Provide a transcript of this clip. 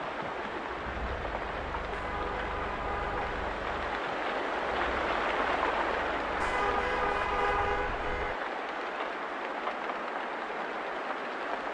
(no speech)